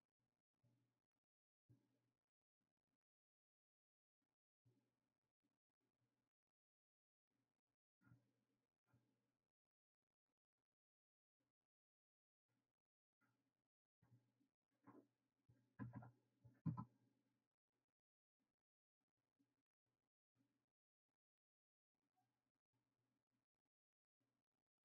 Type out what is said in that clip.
(no speech)